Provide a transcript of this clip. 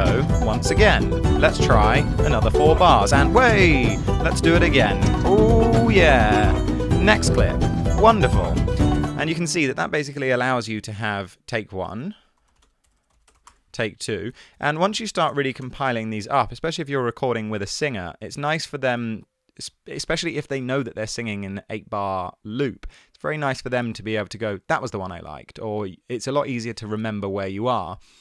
once again. Let's try another 4 bars, and way! Let's do it again. Oh yeah! Next clip. Wonderful. And you can see that that basically allows you to have take 1, take 2, and once you start really compiling these up, especially if you're recording with a singer, it's nice for them, especially if they know that they're singing an 8-bar loop, it's very nice for them to be able to go, that was the one I liked, or it's a lot easier to remember where you are.